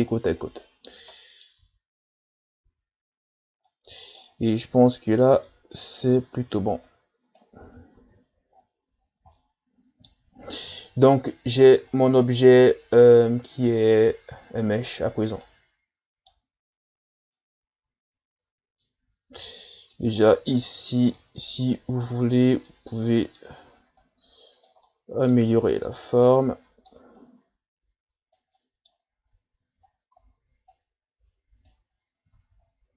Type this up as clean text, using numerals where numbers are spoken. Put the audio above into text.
Écoute. Et je pense que là, c'est plutôt bon. Donc, j'ai mon objet qui est un mesh à présent. Déjà, ici, si vous voulez, vous pouvez améliorer la forme.